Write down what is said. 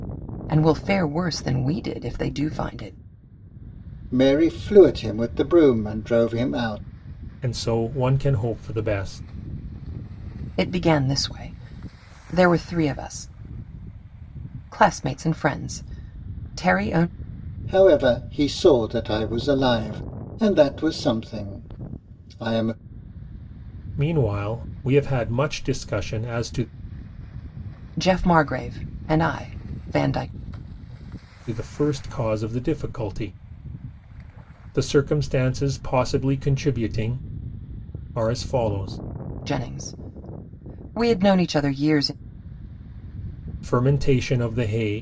and will fare worse than we did if they do find it." Mary flew at him with the broom and drove him out. And so one can hope for the best. It began this way. There were 3 of us. Classmates and friends. Terry owned... However, he saw that I was alive, and that was something. Meanwhile, we have had much discussion as to Jeff Margrave and I, Van Dyke, the first cause of the difficulty. The circumstances possibly contributing are as follows. Jennings. We had known each other years. Fermentation of the hay